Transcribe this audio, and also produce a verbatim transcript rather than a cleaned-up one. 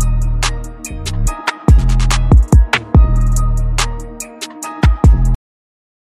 (no speech)